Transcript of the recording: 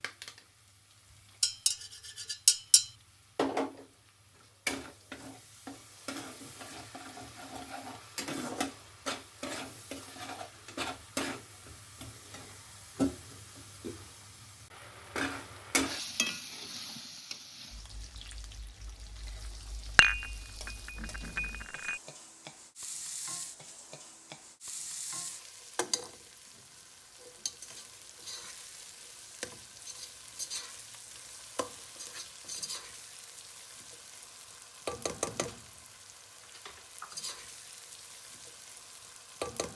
(no speech)